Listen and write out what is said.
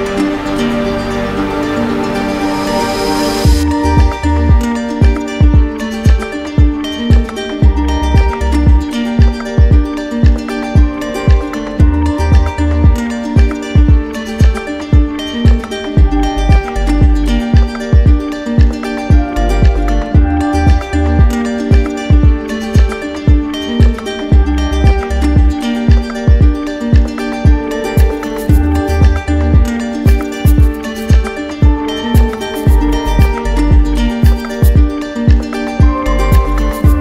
(no speech)